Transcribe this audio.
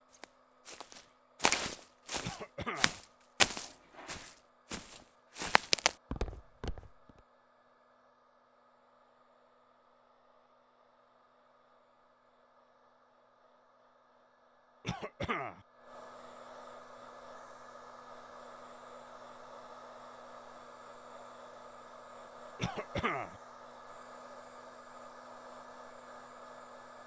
(no speech)